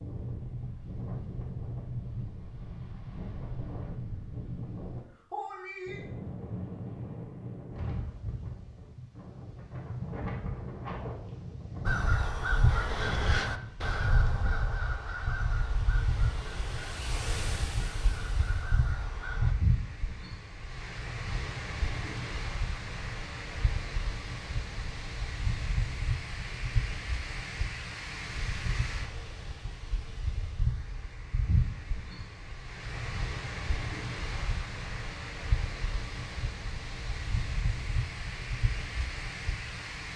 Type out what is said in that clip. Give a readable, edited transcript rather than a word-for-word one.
(no speech)